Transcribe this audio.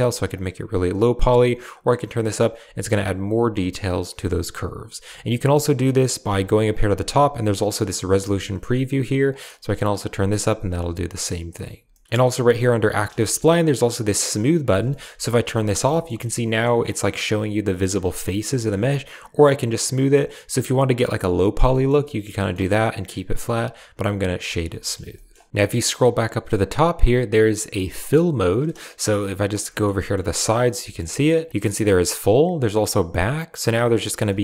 details, so I could make it really low poly, or I can turn this up. It's going to add more details to those curves. And you can also do this by going up here to the top, and there's also this resolution preview here, so I can also turn this up and that'll do the same thing. And also right here under active spline, there's also this smooth button. So if I turn this off, you can see now it's like showing you the visible faces of the mesh, or I can just smooth it. So if you want to get like a low poly look, you can kind of do that and keep it flat, but I'm going to shade it smooth. Now, if you scroll back up to the top here, there's a fill mode. So if I just go over here to the sides, you can see it. You can see there is full. There's also back. So now there's just going to be